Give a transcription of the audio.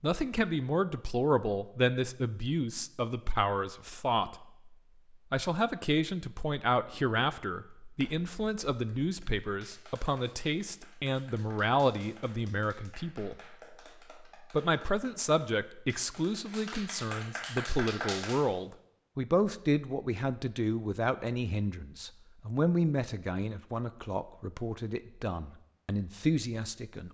Nothing can be more deplorable than this abuse of the powers of thought. I shall have occasion to point out hereafter the influence of the newspapers upon the taste and the morality of the American people; but my present subject exclusively concerns the political world. We both did what we had to do without any hindrance, and when we met again at 1 o'clock reported it done. An enthusiastic and